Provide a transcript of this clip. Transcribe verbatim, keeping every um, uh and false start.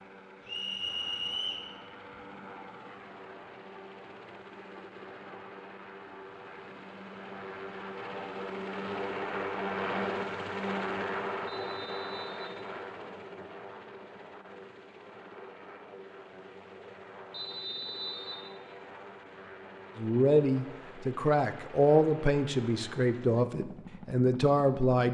Ready to crack. All the paint should be scraped off it and the tar applied